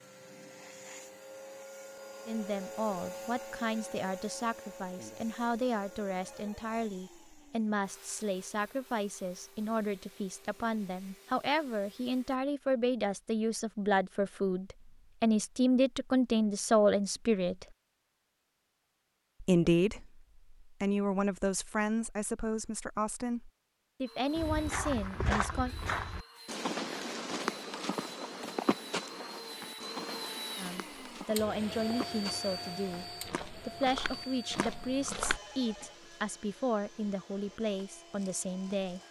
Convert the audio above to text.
In them all, what kinds they are to sacrifice, and how they are to rest entirely, and must slay sacrifices in order to feast upon them. However, he entirely forbade us the use of blood for food, and esteemed it to contain the soul and spirit. Indeed. And you were one of those friends, I suppose, Mr. Austen? If anyone sin and is the law enjoining him so to do, the flesh of which the priests eat as before in the holy place on the same day.